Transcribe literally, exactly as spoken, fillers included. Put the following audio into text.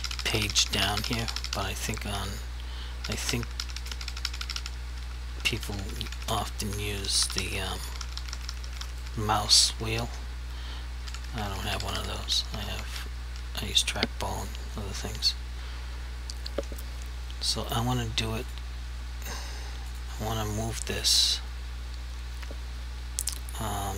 page down here, but I think on I think people often use the um, mouse wheel. I don't have one of those. I have I use trackball and other things. So I want to do it. I want to move this. Um,